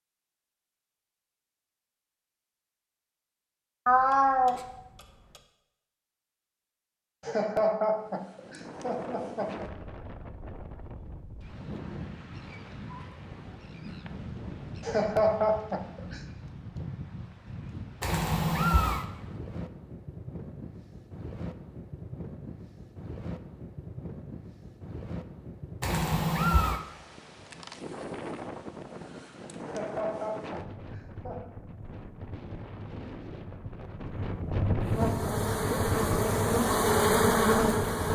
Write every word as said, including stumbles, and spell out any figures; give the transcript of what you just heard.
(no speech)